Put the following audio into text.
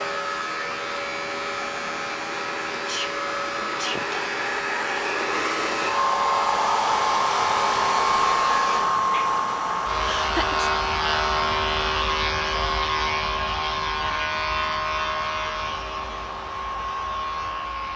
Thanks.